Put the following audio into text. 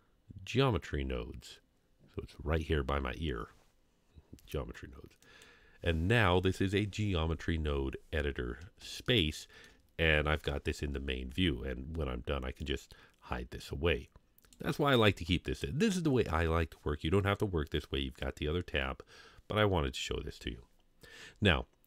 geometry nodes. So it's right here by my ear, geometry nodes. And now this is a geometry node editor space, and I've got this in the main view. And when I'm done, I can just hide this away. That's why I like to keep this in. This is the way I like to work. You don't have to work this way. You've got the other tab, but I wanted to show this to you. Now,